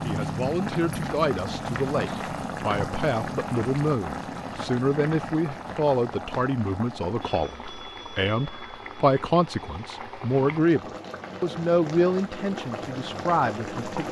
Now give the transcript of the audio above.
He has volunteered to guide us to the lake by a path but little known, sooner than if we followed the tardy movements of the column, and, by consequence, more agreeable. There was no real intention to describe the particular